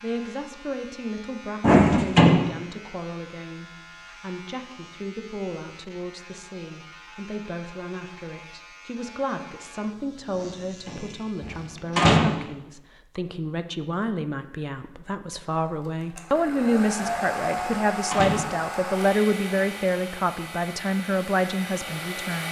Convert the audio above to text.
The exasperating little brat began to quarrel again, and Jackie threw the ball out towards the sea, and they both ran after it. She was glad that something told her to put on the transparent stockings, thinking Reggie Wiley might be out, but that was far away. No one who knew Mrs. Cartwright could have the slightest doubt that the letter would be very fairly copied by the time her obliging husband returned.